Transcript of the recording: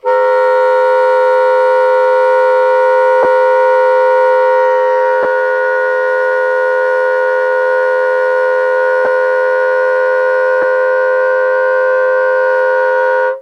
(no speech)